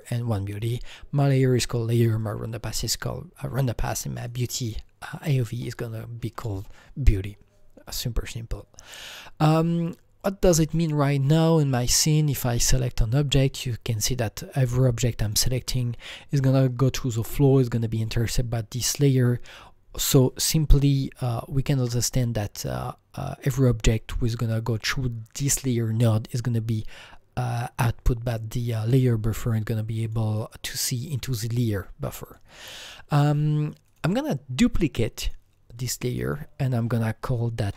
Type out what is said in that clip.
and one beauty. My layer is called layer, my render pass is called render pass, and my beauty AOV is gonna be called beauty. Super simple. What does it mean right now in my scene? If I select an object, you can see that every object I'm selecting is gonna go through the flow, is gonna be intercepted by this layer. So simply we can understand that every object who is gonna go through this layer node is gonna be output by the layer buffer and gonna be able to see into the layer buffer. I'm gonna duplicate this layer and I'm gonna call that